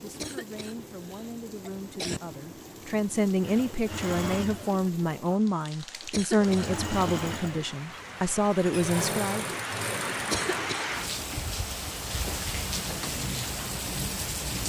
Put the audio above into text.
The silver reigned from one end of the room to the other, transcending any picture I may have formed in my own mind concerning its probable condition. I saw that it was inscribed,